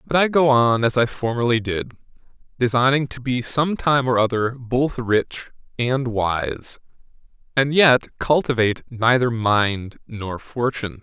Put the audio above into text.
But I go on as I formerly did, designing to be sometime or other both rich and wise, and yet cultivate neither mind nor fortune.